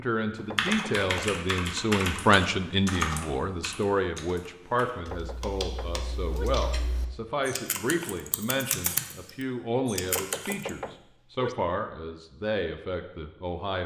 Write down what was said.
Into the details of the ensuing French and Indian War, the story of which Parkman has told us so well. Suffice it briefly to mention a few only of its features, so far as they affect the Ohio